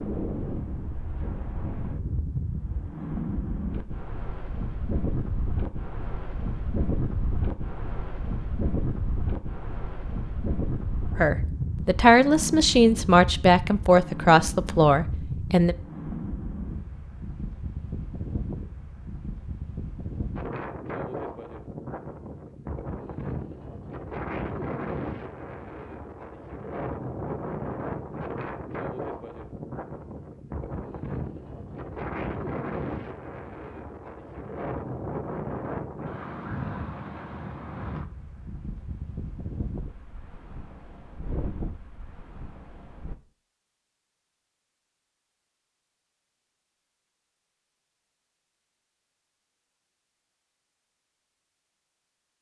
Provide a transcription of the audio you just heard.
The tireless machines marched back and forth across the floor, and the